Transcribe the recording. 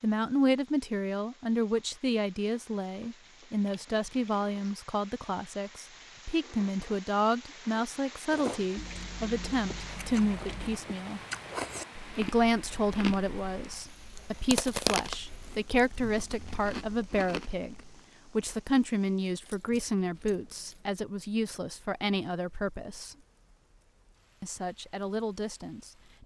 The mountain weight of material under which the ideas lay, in those dusty volumes called the classics, piqued him into a dogged, mouse-like subtlety of attempt to move it piecemeal. A glance told him what it was. A piece of flesh, the characteristic part of a barrow pig, which the countrymen used for greasing their boots, as it was useless for any other purpose. As such, at a little distance,